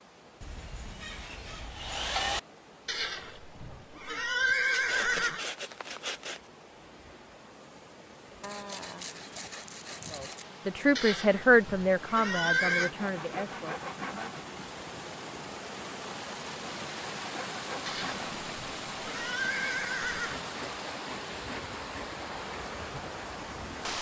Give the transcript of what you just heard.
The troopers had heard from their comrades on the return of the escort.